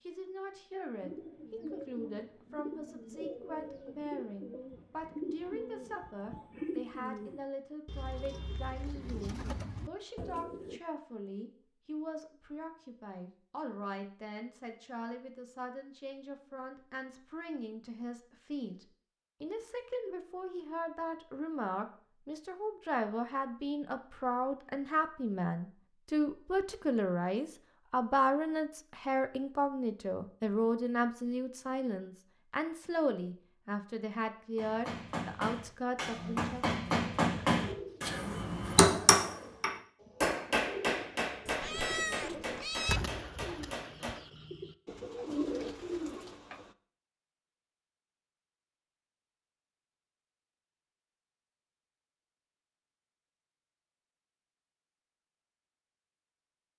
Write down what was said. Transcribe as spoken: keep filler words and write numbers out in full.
He did not hear it, he concluded from her subsequent bearing. But during the supper they had in the little private dining room, though she talked cheerfully, he was preoccupied. "All right then," said Charlie with a sudden change of front and springing to his feet. In a second before he heard that remark, Mister Hoopdriver had been a proud and happy man. To particularize, a baronet's hair incognito, they rode in absolute silence, and slowly, after they had cleared the outskirts of Winchester.